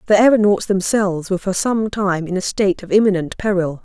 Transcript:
The aeronauts themselves were for some time in a state of imminent peril.